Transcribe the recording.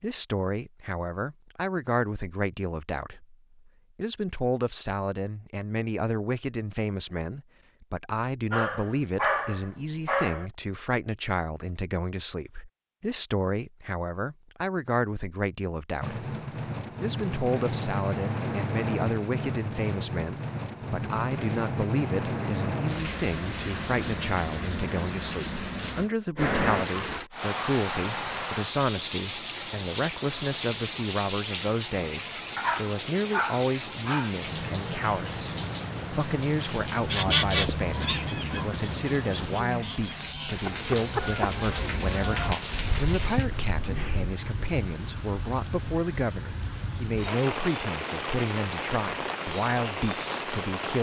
This story, however, I regard with a great deal of doubt. It has been told of Saladin and many other wicked and famous men, but I do not believe it is an easy thing to frighten a child into going to sleep. This story, however, I regard with a great deal of doubt. It has been told of Saladin and many other wicked and famous men, but I do not believe it is an easy thing to frighten a child into going to sleep. Under the brutality, the cruelty, the dishonesty, and the recklessness of the sea robbers of those days, there was nearly always meanness and cowardice. Buccaneers were outlawed by the Spanish. They were considered as wild beasts to be killed without mercy whenever caught. When the pirate captain and his companions were brought before the governor, he made no pretense of putting them to trial. Wild beasts to be killed